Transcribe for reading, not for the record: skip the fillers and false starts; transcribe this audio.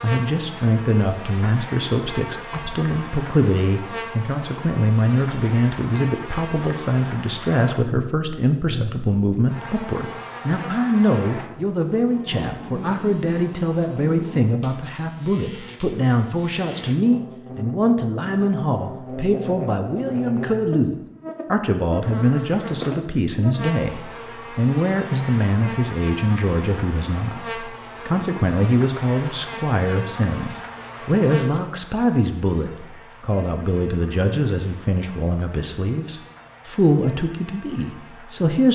I had just strength enough to master Soapstick's obstinate proclivity, and consequently my nerves began to exhibit palpable signs of distress with her first imperceptible movement upward. Now I know you're the very chap, for I heard Daddy tell that very thing about the half-bullet. Put down 4 shots to me and 1 to Lyman Hall, paid for by William Curlew. Archibald had been a justice of the peace in his day, and where is the man of his age in Georgia who has not? Consequently, he was called Squire Sims. "Where's Lock Spivey's bullet?" called out Billy to the judges as he finished rolling up his sleeves. "Fool I took you to be. So here's